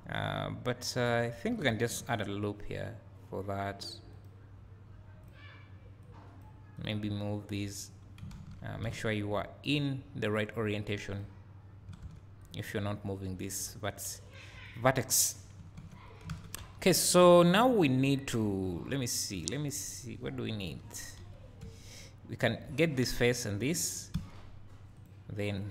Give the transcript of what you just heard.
But I think we can just add a loop here for that. Maybe move these. Make sure you are in the right orientation if you're not moving this vertex. Okay, so now we need to, let me see, what do we need? We can get this face and this, then